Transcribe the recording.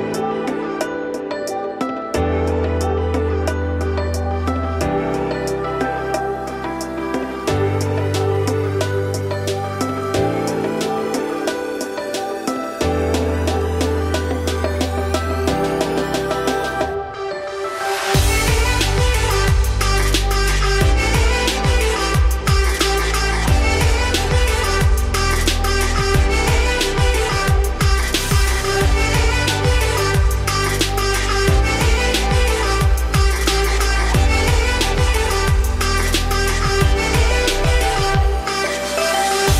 (no speech)